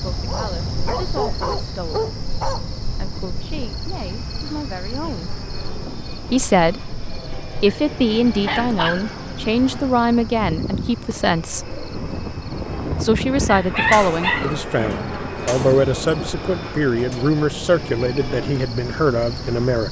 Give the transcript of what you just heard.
spoke the Caliph, "this also is stolen." And quoth she, "Nay, 'tis my very own." He said, "If it be indeed thine own, change the rhyme again, and keep the sense." So she recited the following: It is found, although at a subsequent period rumors circulated that he had been heard of in America.